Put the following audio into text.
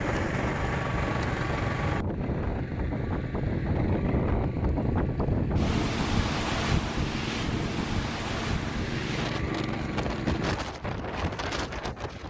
(no speech)